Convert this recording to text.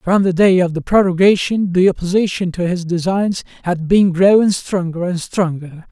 From the day of the prorogation, the opposition to his designs had been growing stronger and stronger.